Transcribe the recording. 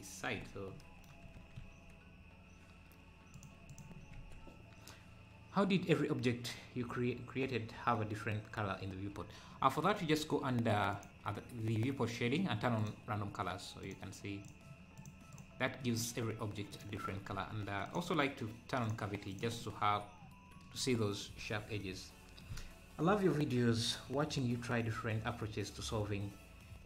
side. So how did every object you created have a different color in the viewport? For that, you just go under the viewport shading and turn on random colors, so you can see that gives every object a different color. And also like to turn on cavity just to see those sharp edges. I love your videos, watching you try different approaches to solving